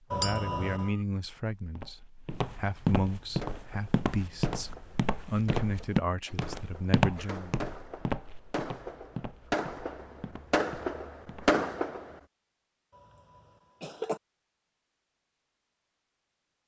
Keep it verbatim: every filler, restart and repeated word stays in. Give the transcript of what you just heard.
That we are meaningless fragments, half monks, half beasts, unconnected arches that have never joined.